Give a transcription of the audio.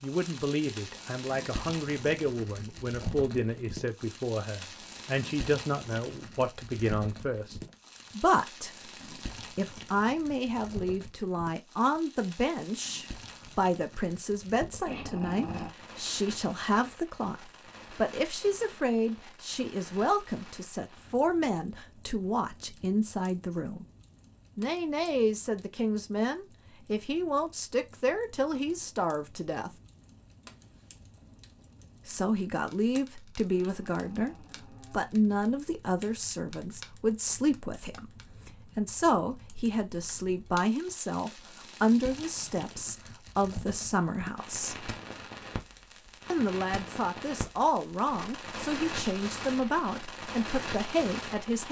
You wouldn't believe it, I'm like a hungry beggar woman when a full dinner is set before her, and she does not know what to begin on first. But if I may have leave to lie on the bench by the prince's bedside tonight, she shall have the cloth. But if she's afraid, she is welcome to set 4 men to watch inside the room." "Nay, nay," said the king's men, "if he won't stick there till he's starved to death." So he got leave to be with the gardener, but none of the other servants would sleep with him, and so he had to sleep by himself under the steps of the summer house. And the lad thought this all wrong, so he changed them about and put the hay at his